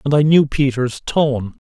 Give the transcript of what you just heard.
and I knew Peter's tone.